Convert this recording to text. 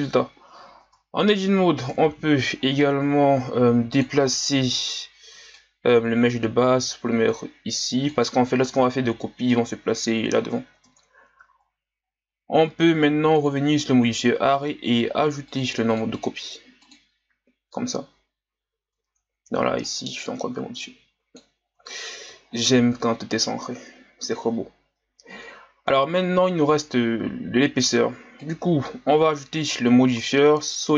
En Edit Mode, on peut également déplacer le mesh de base pour le mettre ici, parce qu'en fait lorsqu'on va faire de copies, ils vont se placer là devant. On peut maintenant revenir sur le modifier array et ajouter le nombre de copies, comme ça. Voilà, ici je suis encore bien modifié. J'aime quand tout est centré, c'est trop beau. Alors maintenant il nous reste de l'épaisseur. Du coup on va ajouter le modifier